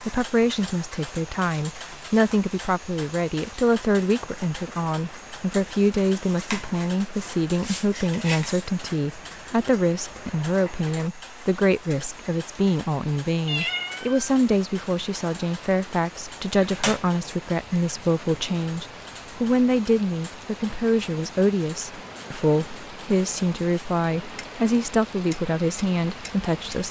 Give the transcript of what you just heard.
The preparations must take their time. Nothing could be properly ready till the third week were entered on, and for a few days they must be planning, proceeding, and hoping in uncertainty, at the risk, in her opinion, the great risk of its being all in vain. It was some days before she saw Jane Fairfax, to judge of her honest regret in this woeful change. But when they did meet, her composure was odious. "Fool," his seemed to reply, as he stealthily put out his hand and touched the